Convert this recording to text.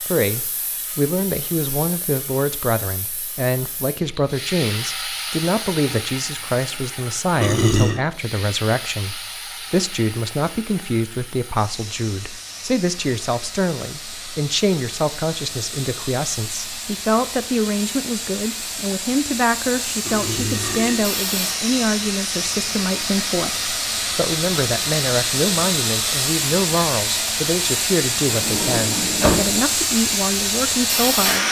3. We learn that he was one of the Lord's brethren, and, like his brother James, did not believe that Jesus Christ was the Messiah until after the resurrection. This Jude must not be confused with the Apostle Jude. Say this to yourself sternly, and shame your self-consciousness into quiescence. He felt that the arrangement was good, and with him to back her, she felt she could stand out against any arguments her sister might bring forth. But remember that men erect no monuments and leave no laurels for those who fear to do what they can. Get enough to eat while you're working so hard,